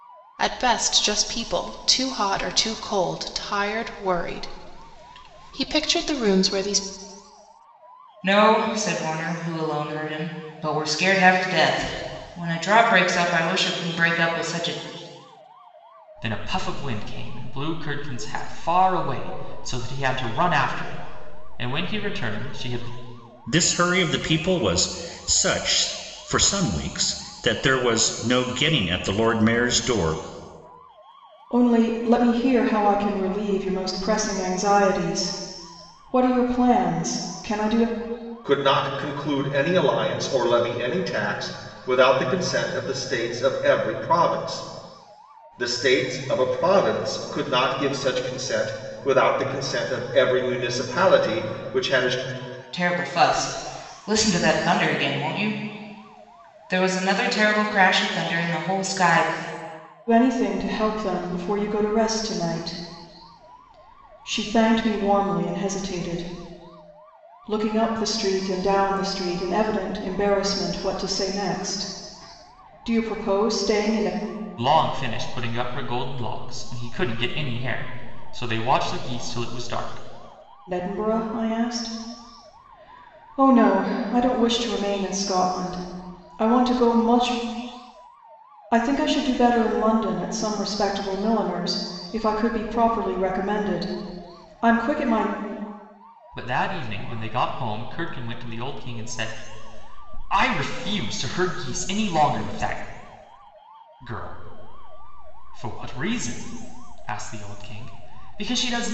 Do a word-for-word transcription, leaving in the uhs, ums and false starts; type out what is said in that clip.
At best just people, too hot or too cold, tired, worried. He pictured the rooms where these... "No," said Warner, who alone heard him, "but we're scared half to death. When a drop breaks up, I wish it wouldn't break up with such a..." Then a puff of wind came and blew Curdken's hat far away, so that he had to run after it. And when he returned, she had... This hurry of the people was such, for some weeks, that there was no getting at the Lord Mayor's door. "Only let me hear how I can relieve your most pressing anxieties. What are your plans? Can I do it?" "Could not conclude any alliance or levy any tax without the consent of the states of every province. The states of a province could not give such consent without the consent of every municipality which had a..." Terrible fuss. Listen to that thunder again, won't you? There was another terrible crash of thunder in the whole sky. "Do anything to help them before you go to rest tonight." She thanked me warmly and hesitated, looking up the street and down the street in evident embarrassment what to say next. "Do you propose staying in a..." Long finished putting up her golden locks, and he couldn't get any hair, so they watched the geese till it was dark. "Edinburgh?" I asked. "Oh no, I don't wish to remain in Scotland. I want to go much... I think I should do better in London at some respectable milliner's, if I could be properly recommended. I'm quick at my..." But that evening, when they got home, Curdken went to the old king and said, "I refuse to herd geese any longer with that girl." "For what reason?" asked the old king. "Because she does